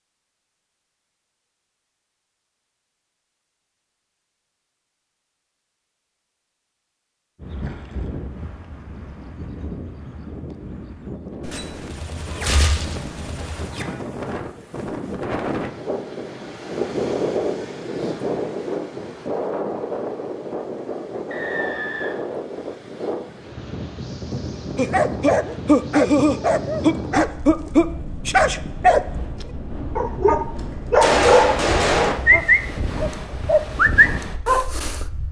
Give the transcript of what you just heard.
(no speech)